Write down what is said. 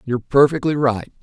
You're perfectly right.